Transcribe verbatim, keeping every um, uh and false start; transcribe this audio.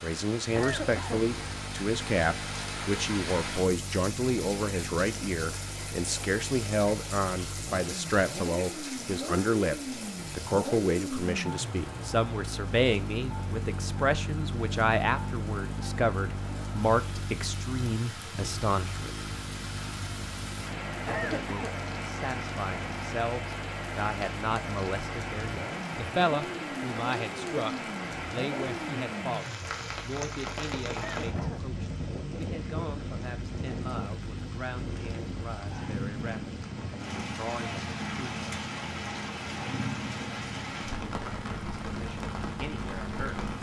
raising his hand respectfully to his cap, which he wore poised jauntily over his right ear and scarcely held on by the strap below his under lip. The corporal waited permission to speak. Some were surveying me with expressions which I afterward discovered marked extreme astonishment. Satisfying themselves that I had not molested their young. The fellow whom I had struck lay where he had fallen, nor did any of his mates approach him. We had gone perhaps ten miles when the ground began to rise very rapidly, drawing us into trees. Anywhere I heard.